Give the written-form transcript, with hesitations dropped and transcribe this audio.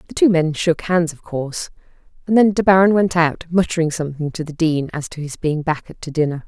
The two men shook hands, of course, and then De Baron went out, muttering something to the Dean as to his being back to dinner.